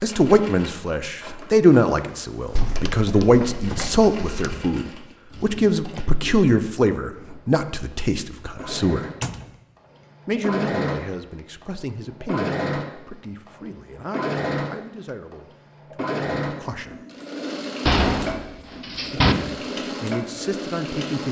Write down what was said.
As to white men's flesh, they do not like it so well, because the whites eat salt with their food, which gives a peculiar flavor, not to the taste of connoisseur. Major McElroy has been expressing his opinion pretty freely, and I find it highly desirable to take caution. He insisted on taking his